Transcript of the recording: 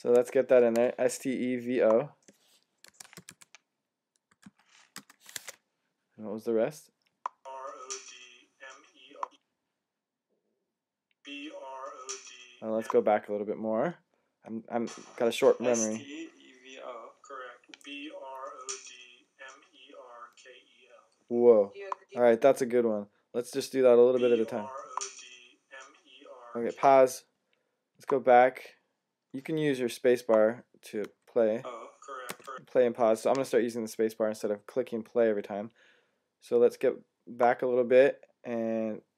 So let's get that in there. STEVO. And what was the rest? RODMEO. Let's go back a little bit more. I'm got a short memory. STEVO, correct. BRODMERKEL. Whoa. All right, that's a good one. Let's just do that a little bit at a time. Okay, pause. Let's go back. You can use your space bar to play. Oh, correct. Play and pause. So I'm going to start using the space bar instead of clicking play every time. So let's get back a little bit and